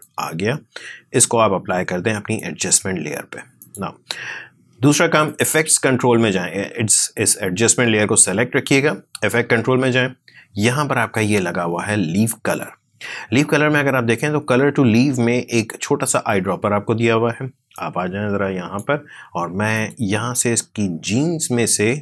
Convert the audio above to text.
आ गया, इसको आप अप्लाई कर दें अपनी एडजस्टमेंट लेयर पे। ना दूसरा काम, इफेक्ट्स कंट्रोल में जाएं, इस एडजस्टमेंट लेयर को सेलेक्ट रखिएगा, इफेक्ट कंट्रोल में जाएं, यहाँ पर आपका ये लगा हुआ है लीव कलर। लीव कलर में अगर आप देखें तो कलर टू लीव में एक छोटा सा आई ड्रॉपर आपको दिया हुआ है। आप आ जाएं ज़रा यहाँ पर और मैं यहाँ से इसकी जीन्स में से